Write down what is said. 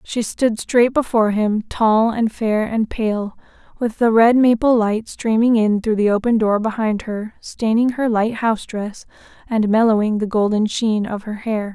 She stood straight before him, tall and fair and pale, with the red maple light streaming in through the open door behind her, staining her light house dress and mellowing the golden sheen of her hair.